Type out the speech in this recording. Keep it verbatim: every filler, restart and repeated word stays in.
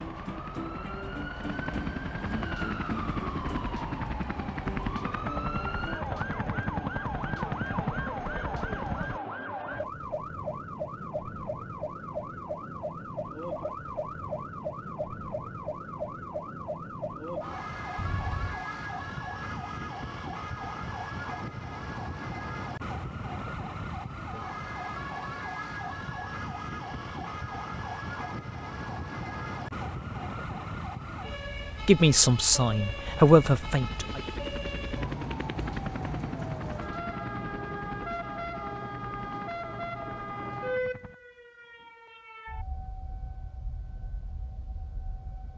Give me some sign, however faint. I...